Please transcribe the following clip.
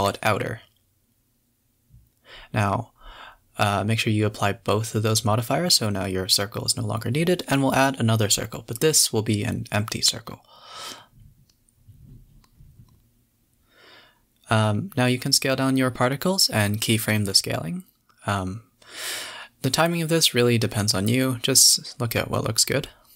it outer. Now, make sure you apply both of those modifiers, so now your circle is no longer needed, and we'll add another circle, but this will be an empty circle. Now you can scale down your particles and keyframe the scaling. The timing of this really depends on you, just look at what looks good.